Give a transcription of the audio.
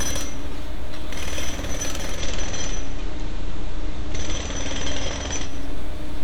(no speech)